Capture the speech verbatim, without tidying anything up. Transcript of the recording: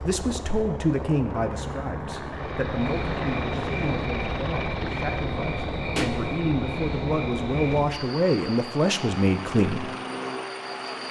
This was told to the king by the scribes, that the multitude were sitting against God for sacrifice, and were eating before the blood was well washed away, and the flesh was made clean.